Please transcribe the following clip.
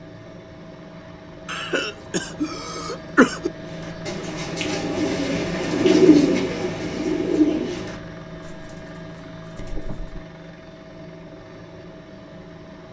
(no speech)